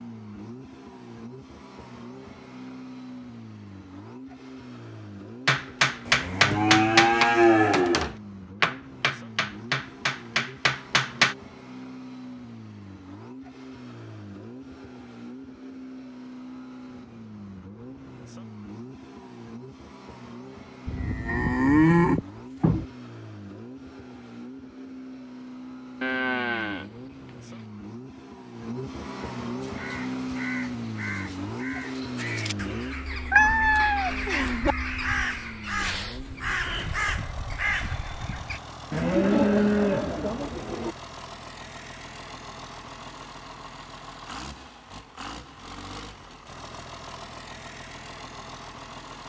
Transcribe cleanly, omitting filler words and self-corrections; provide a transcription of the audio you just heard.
(no speech)